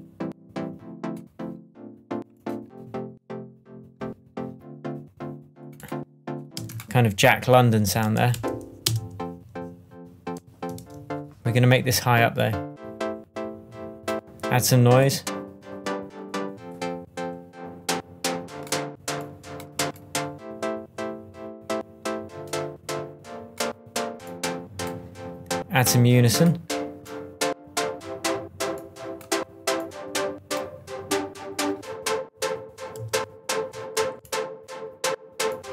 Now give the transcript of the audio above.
Kind of Jack London sound there. We're going to make this high up though. Add some noise. Add some unison.